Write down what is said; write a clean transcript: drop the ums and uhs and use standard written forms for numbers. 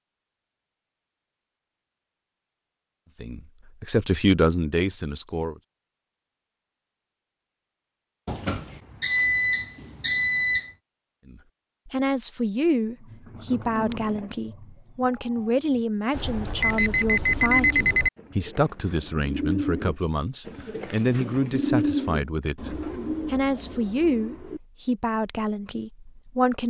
Nothing, except a few dozen days and a score. And as for you, he bowed gallantly, one can readily imagine the charm of your society. He stuck to this arrangement for a couple of months, and then he grew dissatisfied with it. And as for you, he bowed gallantly, one can